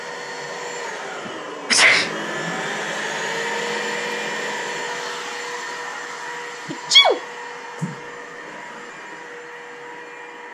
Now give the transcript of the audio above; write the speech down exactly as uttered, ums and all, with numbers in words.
Achoo!